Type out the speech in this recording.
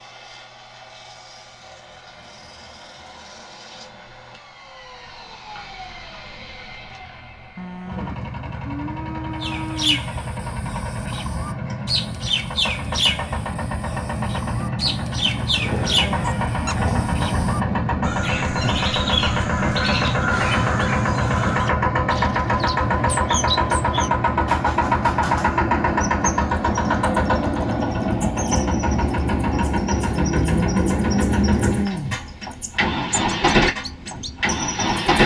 (no speech)